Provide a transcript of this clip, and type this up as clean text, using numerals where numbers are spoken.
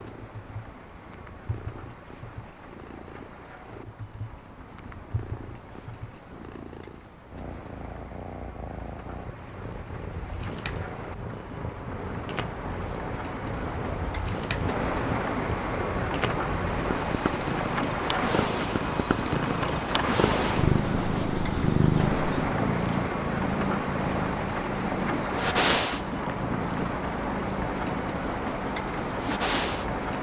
(no speech)